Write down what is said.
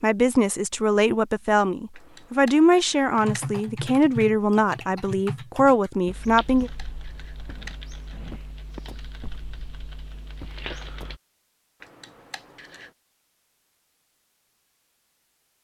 My business is to relate what befell me. If I do my share honestly, the candid reader will not, I believe, quarrel with me for not being...